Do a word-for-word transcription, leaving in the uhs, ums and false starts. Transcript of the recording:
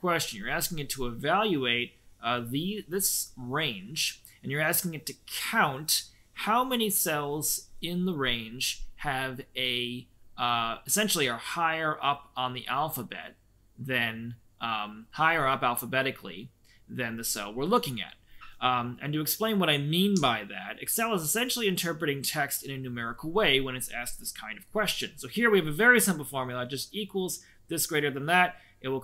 question. You're asking it to evaluate uh, the this range, and you're asking it to count how many cells in the range have a uh, essentially are higher up on the alphabet than um, higher up alphabetically than the cell we're looking at. Um, and to explain what I mean by that, Excel is essentially interpreting text in a numerical way when it's asked this kind of question. So here we have a very simple formula, just equals this greater than that. It will